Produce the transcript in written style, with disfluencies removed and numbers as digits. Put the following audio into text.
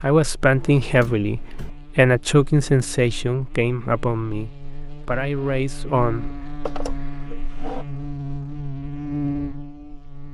I was panting heavily, and a choking sensation came upon me, but I raced on.